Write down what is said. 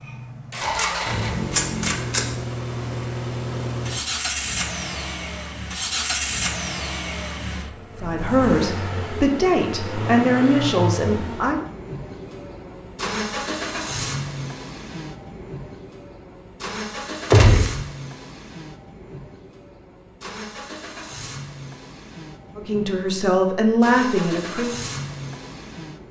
Beside hers, the date and their initials, and I. Talking to herself and laughing in a creepy.